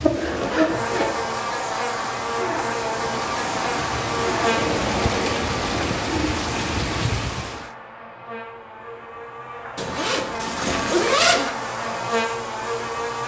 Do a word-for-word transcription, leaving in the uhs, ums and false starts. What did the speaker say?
(no speech)